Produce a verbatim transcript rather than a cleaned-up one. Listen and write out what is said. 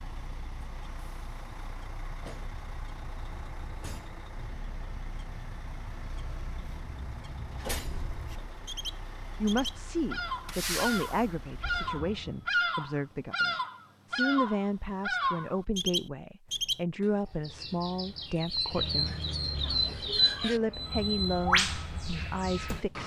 You must see that you only aggravate the situation, observed the governor. Soon the van passed through an open gateway and drew up in a small, damp courtyard. Underlip hanging low, and his eyes fixed